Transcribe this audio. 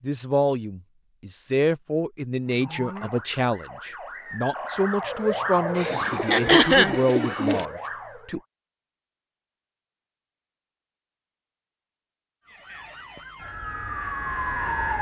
This volume is therefore in the nature of a challenge, not so much to astronomers as to the educated world at large.